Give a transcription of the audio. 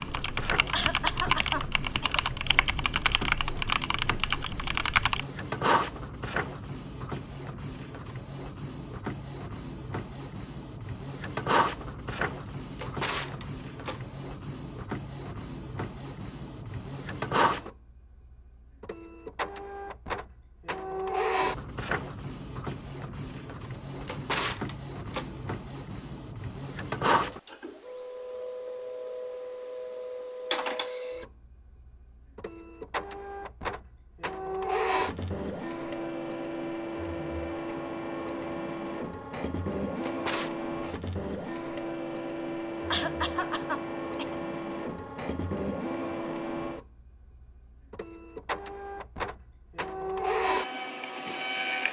(no speech)